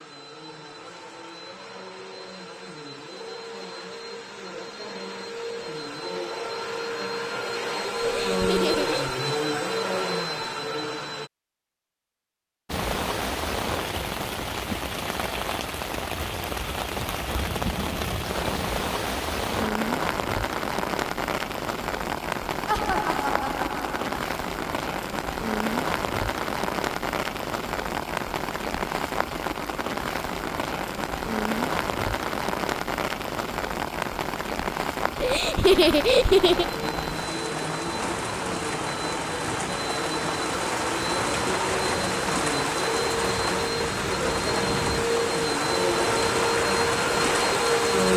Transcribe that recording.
(no speech)